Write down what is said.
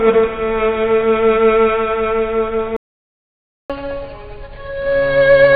(no speech)